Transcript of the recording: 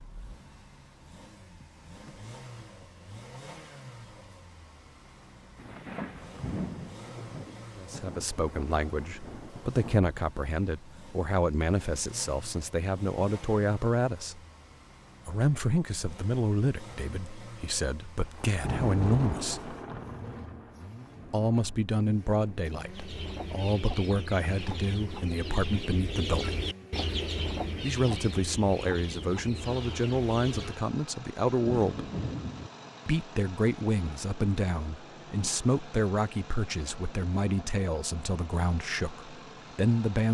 Have a spoken language, but they cannot comprehend it or how it manifests itself since they have no auditory apparatus. A Rhamphorhynchus of the Middle Oolitic, David, he said, but gad, how enormous. All must be done in broad daylight, all but the work I had to do in the apartment beneath the building. These relatively small areas of ocean follow the general lines of the continents of the outer world, beat their great wings up and down, and smote their rocky perches with their mighty tails until the ground shook. Then the band